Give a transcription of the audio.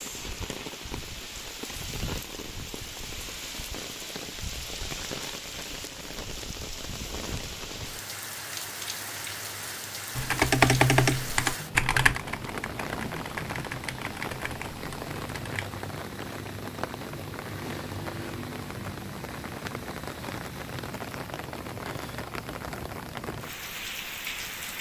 (no speech)